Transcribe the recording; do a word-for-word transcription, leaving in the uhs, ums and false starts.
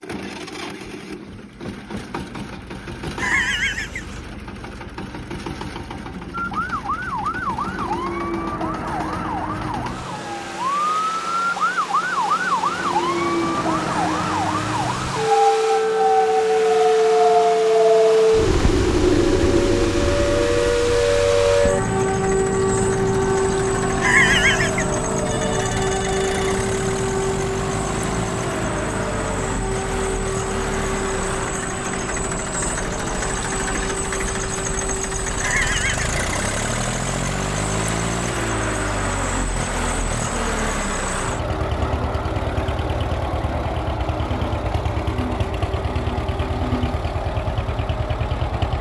(no speech)